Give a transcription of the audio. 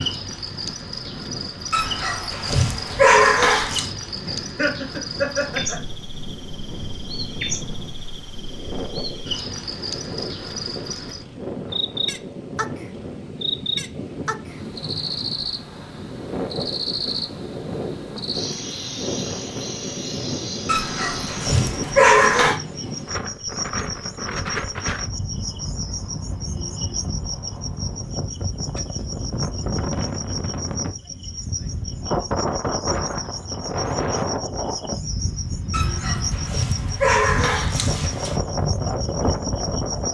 (no speech)